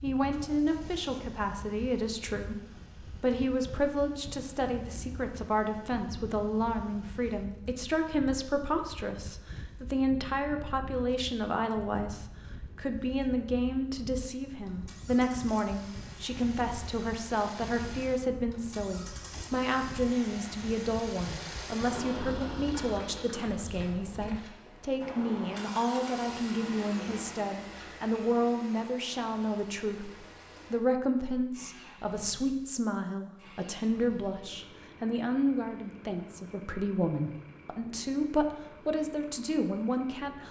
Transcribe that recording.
He went in an official capacity, it is true, but he was privileged to study the secrets of our defense with alarming freedom. It struck him as preposterous that the entire population of Edelweiss could be in the game to deceive him. The next morning she confessed to herself that her fears had been silly. "My afternoon is to be a dull one, unless you permit me to watch the tennis game," he said. "Take me and all that I can give you in his stead, and the world never shall know the truth. The recompense of a sweet smile, a tender blush, and the unguarded thanks of a pretty woman. But what is there to do when one can't